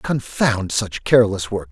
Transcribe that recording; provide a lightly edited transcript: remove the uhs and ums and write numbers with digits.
Confound such careless work!